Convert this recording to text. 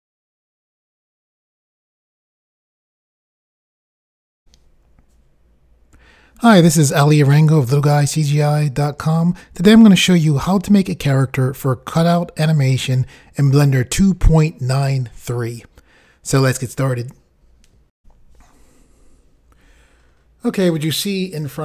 Hi, this is Ali Arango of LittleGuyCGI.com. Today I'm going to show you how to make a character for cutout animation in Blender 2.93. So let's get started. Okay, what you see in front